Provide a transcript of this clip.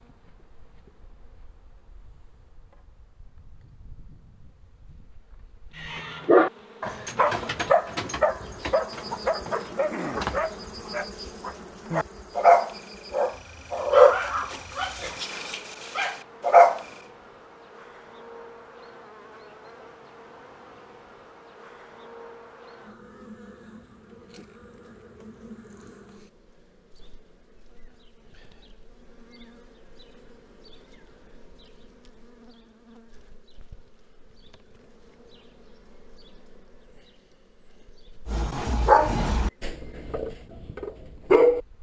(no speech)